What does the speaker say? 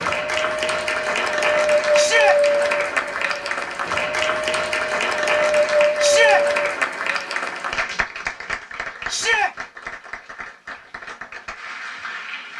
(no speech)